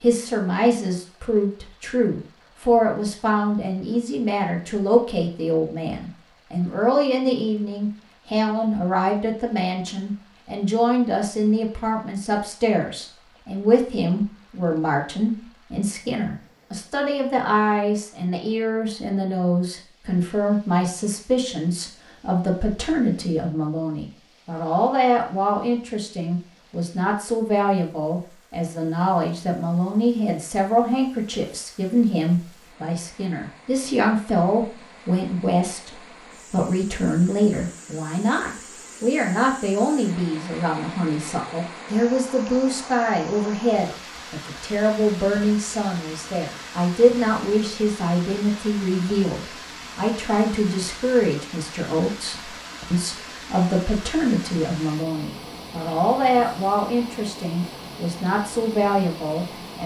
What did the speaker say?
His surmises proved true, for it was found an easy matter to locate the old man, and early in the evening Helen arrived at the mansion and joined us in the apartments upstairs, and with him were Martin and Skinner. A study of the eyes and the ears and the nose confirmed my suspicions of the paternity of Maloney. But all that, while interesting, was not so valuable as the knowledge that Maloney had several handkerchiefs given him by Skinner. This young fellow went west but returned later. Why not? We are not the only bees around the honeysuckle. There was the blue sky overhead, but the terrible burning sun was there. I did not wish his identity revealed. I tried to discourage Mr. Oates of the paternity of Maloney. But all that, while interesting, was not so valuable